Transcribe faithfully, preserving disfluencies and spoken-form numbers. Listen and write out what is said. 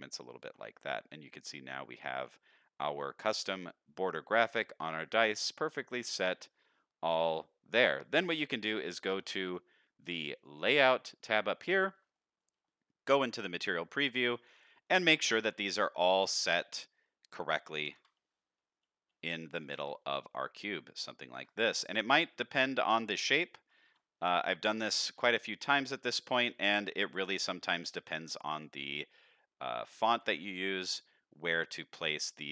It's a little bit like that. And you can see now we have our custom border graphic on our dice perfectly set all there. Then what you can do is go to the layout tab up here, go into the material preview, and make sure that these are all set correctly in the middle of our cube, something like this. And it might depend on the shape. Uh, I've done this quite a few times at this point, and it really sometimes depends on the uh, font that you use, where to place the